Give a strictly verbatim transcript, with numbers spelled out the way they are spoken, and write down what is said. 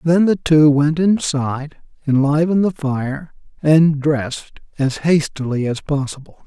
Then the two went inside, enlivened the fire, and dressed as hastily as possible.